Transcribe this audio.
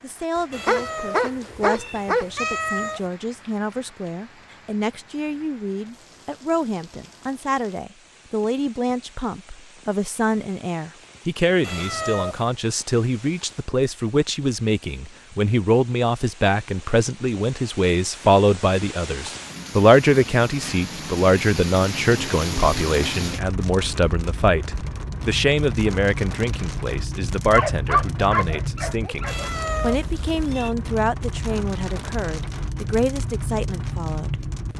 The sale of the girl's person is blessed by a bishop at St. George's, Hanover Square, and next year you read, at Roehampton, on Saturday, the Lady Blanche Pump, of a son and heir. He carried me, still unconscious, till he reached the place for which he was making, when he rolled me off his back and presently went his ways, followed by the others. The larger the county seat, the larger the non-church-going population, and the more stubborn the fight. The shame of the American drinking place is the bartender who dominates its thinking. When it became known throughout the train what had occurred, the greatest excitement followed.